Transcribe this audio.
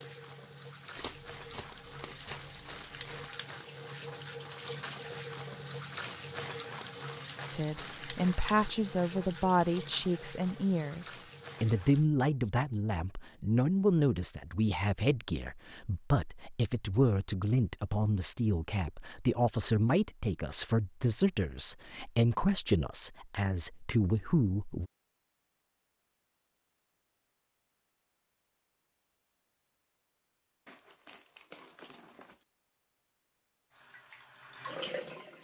In patches over the body, cheeks, and ears. In the dim light of that lamp, none will notice that we have headgear, but if it were to glint upon the steel cap, the officer might take us for deserters and question us as to who...